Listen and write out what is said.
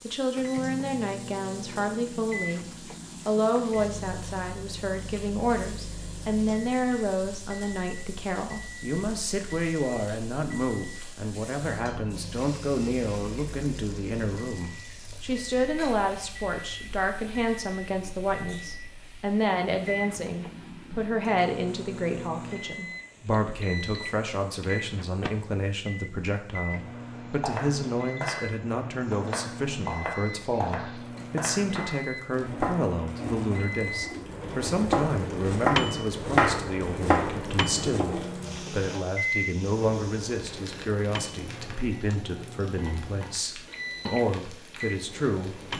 The children were in their nightgowns, hardly fully awake. A low voice outside was heard giving orders, and then there arose on the night the carol. You must sit where you are and not move, and whatever happens, don't go near or look into the inner room. She stood in the latticed porch, dark and handsome against the whiteness, and then, advancing, put her head into the great hall kitchen. Barbicane took fresh observations on the inclination of the projectile, but to his annoyance it had not turned over sufficiently for its fall. It seemed to take a curve parallel to the lunar disk. For some time the remembrance of his promise to the old man kept him still, but at last he could no longer resist his curiosity to peep into the forbidden place. Or, if it is true,